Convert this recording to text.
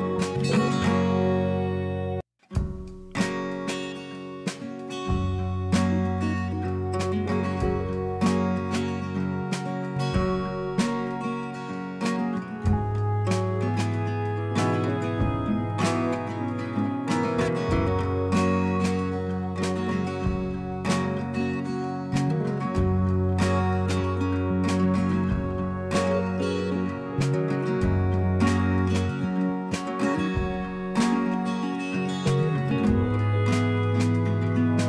(no speech)